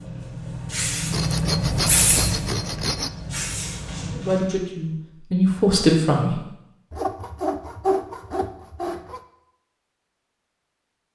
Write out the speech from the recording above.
I rejected you, and you forced it from me.